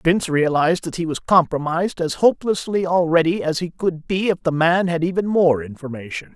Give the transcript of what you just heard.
Vince realized that he was compromised as hopelessly already as he could be if the man had even more information.